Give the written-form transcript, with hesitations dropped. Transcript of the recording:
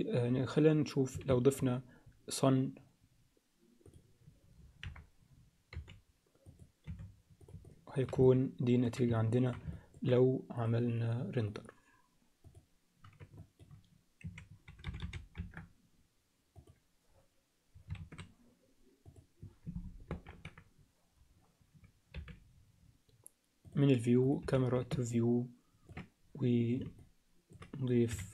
خلينا نشوف لو ضفنا sun هيكون دي نتيجة عندنا لو عملنا ريندر. من الفيو كاميرا تو فيو ونضيف